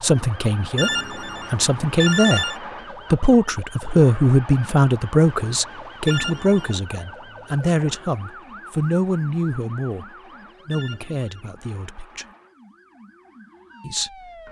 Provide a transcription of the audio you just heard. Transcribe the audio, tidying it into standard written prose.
Something came here, and something came there. The portrait of her who had been found at the broker's came to the broker's again, and there it hung, for no one knew her more. No one cared about the old picture.